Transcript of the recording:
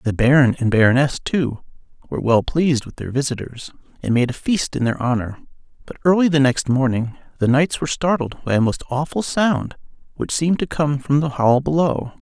The Baron and Baroness, too, were well pleased with their visitors, and made a feast in their honor. But early the next morning, the knights were startled by a most awful sound, which seemed to come from the hall below.